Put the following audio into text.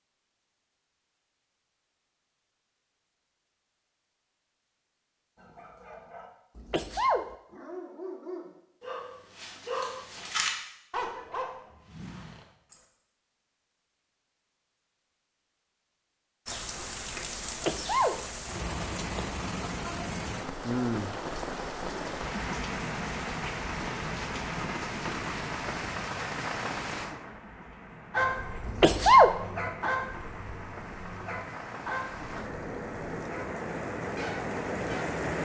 (no speech)